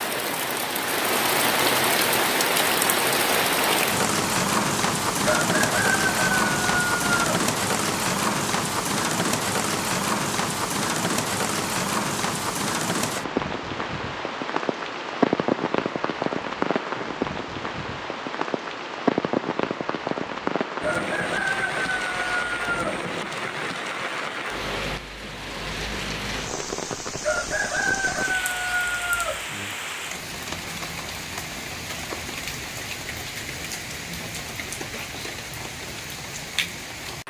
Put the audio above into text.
(no speech)